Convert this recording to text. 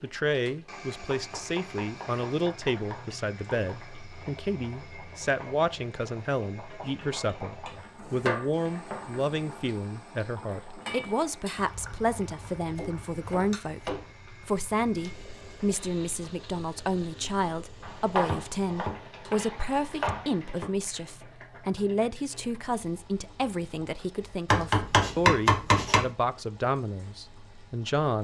The tray was placed safely on a little table beside the bed, and Katie sat watching Cousin Helen eat her supper, with a warm, loving feeling at her heart. It was perhaps pleasanter for them than for the grown folk. For Sandy, Mr. and Mrs. McDonald's only child, a boy of 10, was a perfect imp of mischief, and he led his two cousins into everything that he could think of. Tori had a box of dominoes, and John